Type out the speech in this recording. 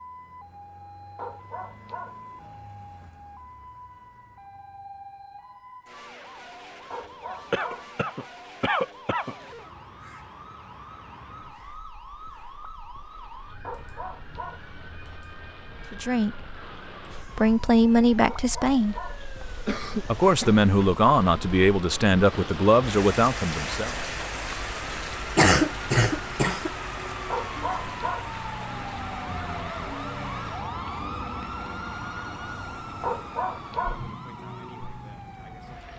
To drink. Bring plenty money back to Spain. Of course, the men who look on ought to be able to stand up with the gloves or without them themselves.